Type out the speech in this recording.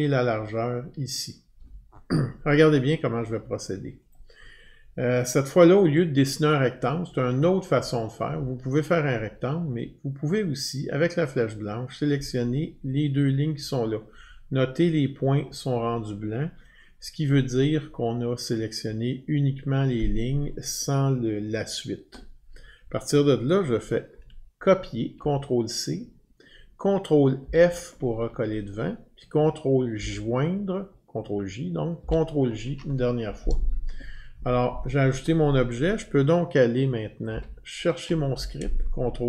et la largeur ici. Regardez bien comment je vais procéder. Cette fois-là, au lieu de dessiner un rectangle, c'est une autre façon de faire. Vous pouvez faire un rectangle, mais vous pouvez aussi, avec la flèche blanche, sélectionner les deux lignes qui sont là. Notez, les points sont rendus blancs, ce qui veut dire qu'on a sélectionné uniquement les lignes sans la suite. À partir de là, je fais copier, CTRL-C, CTRL-F pour recoller devant, puis CTRL-joindre, CTRL-J, donc CTRL-J une dernière fois. Alors, j'ai ajouté mon objet, je peux donc aller maintenant chercher mon script, CTRL